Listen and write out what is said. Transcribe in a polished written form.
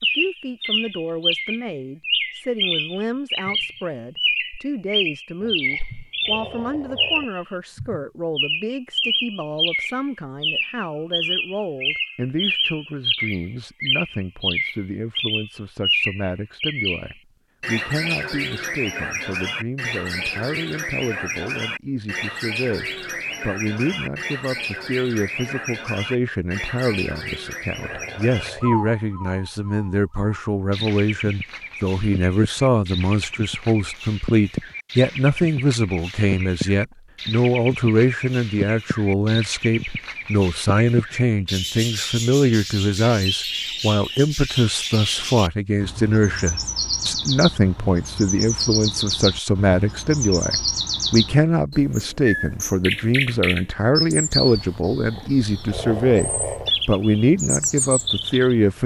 A few feet from the door was the maid, sitting with limbs outspread, too dazed to move, while from under the corner of her skirt rolled a big sticky ball of some kind that howled as it rolled. In these children's dreams, nothing points to the influence of such somatic stimuli. We cannot be mistaken, for the dreams are entirely intelligible and easy to survey, but we need not give up the theory of physical causation entirely on this account. Yes, he recognized them in their partial revelation, though he never saw the monstrous host complete. Yet nothing visible came as yet, no alteration in the actual landscape, no sign of change in things familiar to his eyes, while impetus thus fought against inertia. Nothing points to the influence of such somatic stimuli. We cannot be mistaken, for the dreams are entirely intelligible and easy to survey, but we need not give up the theory of